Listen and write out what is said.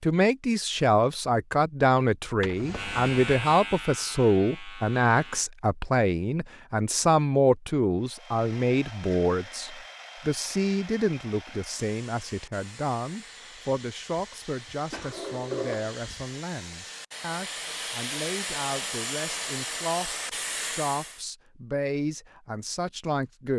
To make these shelves, I cut down a tree and with the help of a saw, an axe, a plane, and some more tools, I made boards. The sea didn't look the same as it had done, for the shocks were just as strong there as on land. And laid out the rest in cloth, stuffs, baize, and such like goods.